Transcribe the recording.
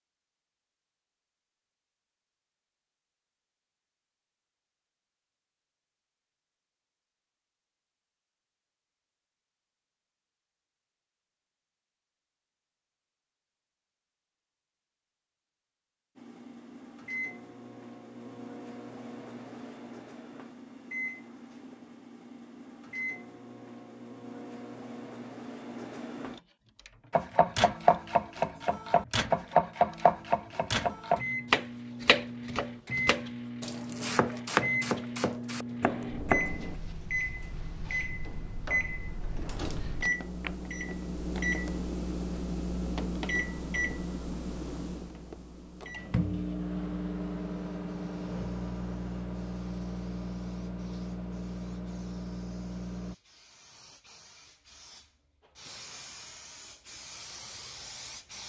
(no speech)